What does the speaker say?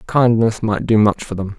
kindness might do much for them.